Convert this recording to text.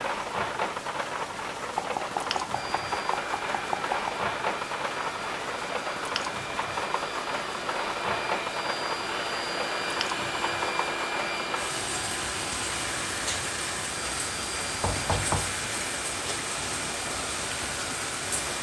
(no speech)